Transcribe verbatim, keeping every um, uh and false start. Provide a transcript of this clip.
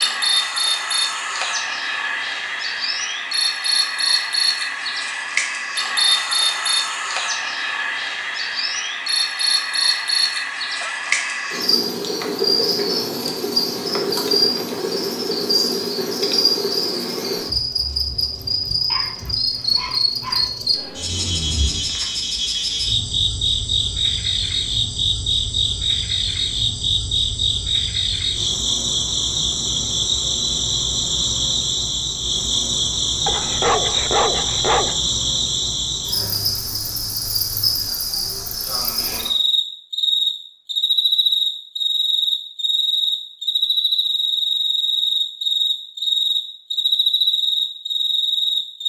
(no speech)